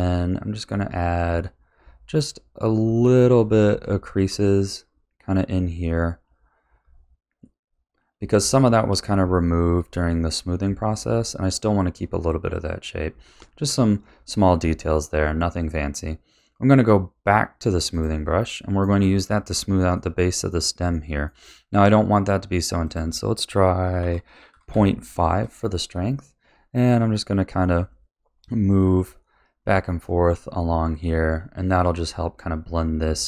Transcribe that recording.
And I'm just going to add just a little bit of creases kind of in here, because some of that was kind of removed during the smoothing process, and I still want to keep a little bit of that shape. Just some small details there, nothing fancy. I'm going to go back to the smoothing brush, and we're going to use that to smooth out the base of the stem here. Now I don't want that to be so intense, so let's try 0.5 for the strength, and I'm just going to kind of move back and forth along here, and that'll just help kind of blend this